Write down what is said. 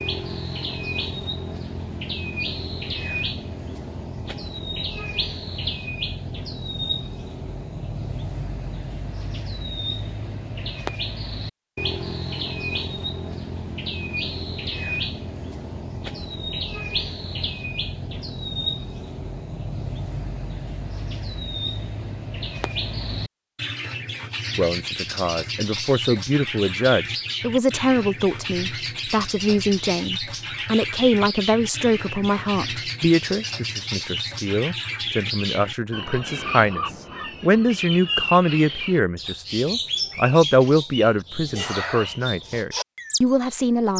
In such a cause, and before so beautiful a judge. It was a terrible thought to me, that of losing Jane, and it came like a very stroke upon my heart. Beatrice, this is Mr. Steele, gentleman usher to the Prince's Highness. When does your new comedy appear, Mr. Steele? I hope thou wilt be out of prison for the first night, Harry. You will have seen a large